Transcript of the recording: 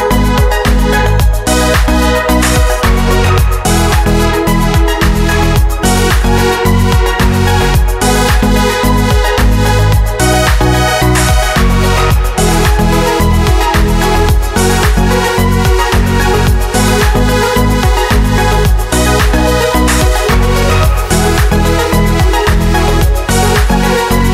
(no speech)